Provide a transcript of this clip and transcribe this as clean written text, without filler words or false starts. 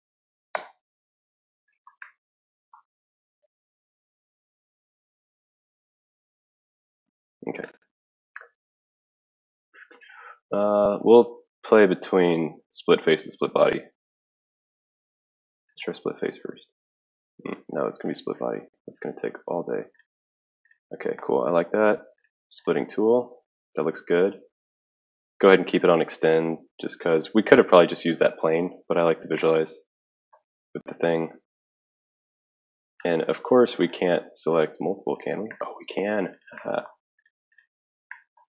Okay. We'll play between split face and split body. Let's try split face first. No, it's going to be split body. That's going to take all day. Okay, cool. I like that. Splitting tool. That looks good. Go ahead and keep it on extend just because we could have probably just used that plane, but I like to visualize with the thing. And of course, we can't select multiple, can we? Oh, we can.